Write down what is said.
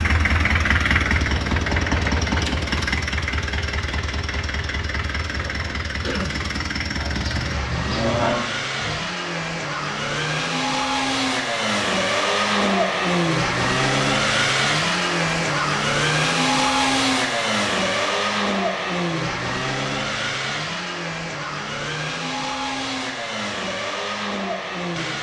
(no speech)